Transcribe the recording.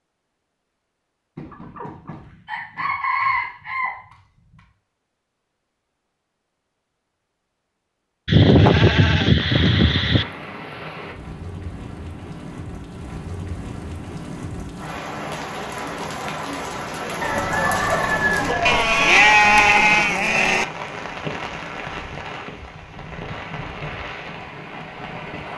(no speech)